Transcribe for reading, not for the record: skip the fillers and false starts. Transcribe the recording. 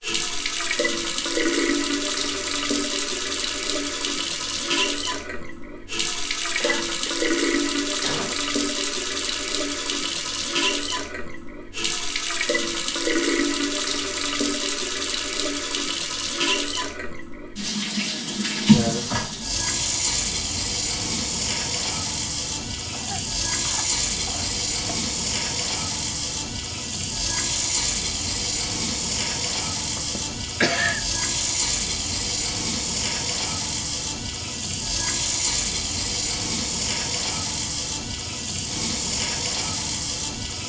(no speech)